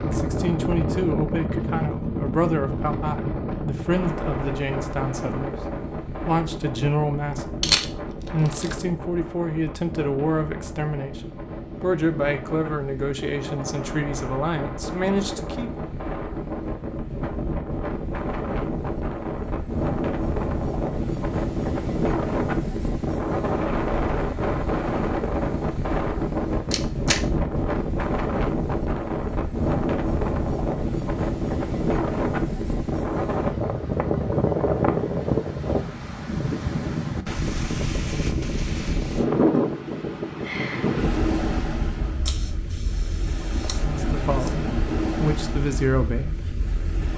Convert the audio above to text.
In 1622, Ope-Kakanot, a brother of Kauai, the friend of the Jamestown settlers, launched a general massacre, and in 1644 he attempted a war of extermination. Borgia, by clever negotiations and treaties of alliance, managed to keep which the vizier obeyed.